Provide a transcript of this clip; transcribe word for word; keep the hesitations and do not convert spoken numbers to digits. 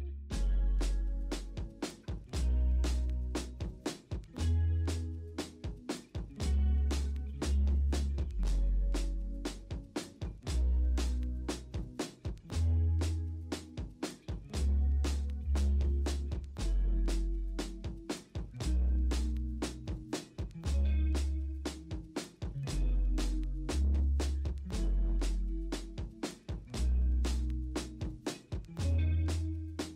(no speech)